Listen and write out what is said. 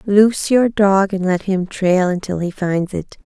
Loose your dog and let him trail until he finds it.